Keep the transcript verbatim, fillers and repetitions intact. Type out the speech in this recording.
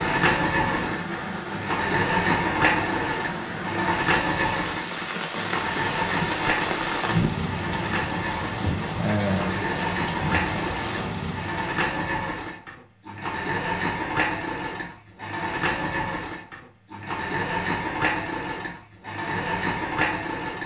(no speech)